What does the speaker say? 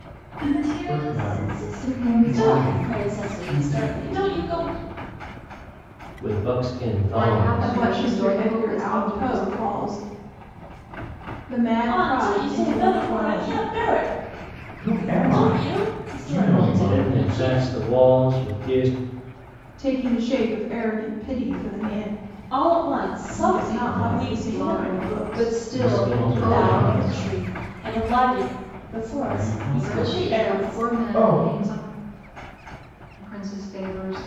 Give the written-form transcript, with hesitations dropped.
The material don't you go with buckskin thongs. I have to watch the story of your outpost calls. The mad pride is in the corner. I can't bear it. Who am you? You incensed the walls with gifts, taking the shape of arrogant pity for the man. All at once, something not what we see but still thou in the tree, and alighted before us. She air with 4 men names on the prince's favors.